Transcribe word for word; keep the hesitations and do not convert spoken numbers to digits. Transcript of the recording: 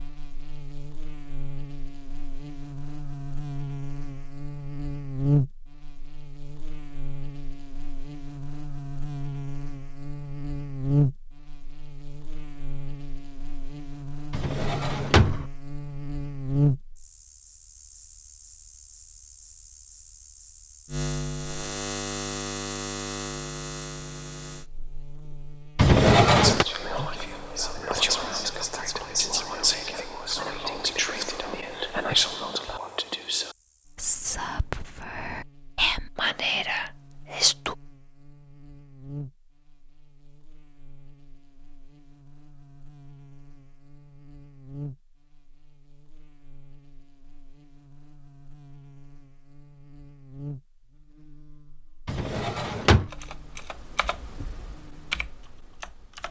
(no speech)